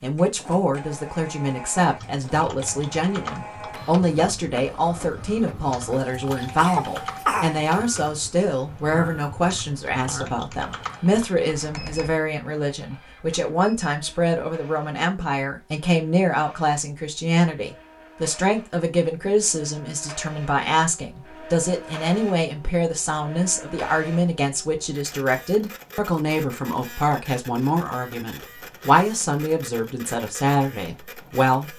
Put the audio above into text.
and which 4 does the clergyman accept as doubtlessly genuine? Only yesterday, all 13 of Paul's letters were infallible, and they are so still wherever no questions are asked about them. Mithraism is a variant religion, which at one time spread over the Roman Empire and came near outclassing Christianity. The strength of a given criticism is determined by asking, does it in any way impair the soundness of the argument against which it is directed? Our neighbor from Oak Park has one more argument. Why is Sunday observed instead of Saturday? Well,